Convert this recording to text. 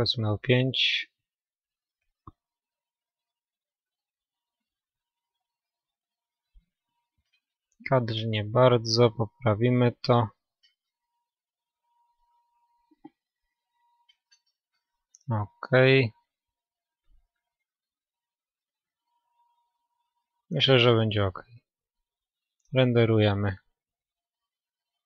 Personel 5. Kadr nie bardzo, poprawimy to. OK. Myślę, że będzie OK. Renderujemy.